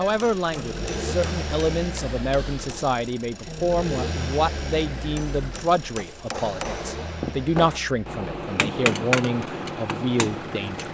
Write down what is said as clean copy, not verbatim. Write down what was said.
However languidly, certain elements of American society may perform what they deem the drudgery of politics. They do not shrink from it when they hear warning of real danger.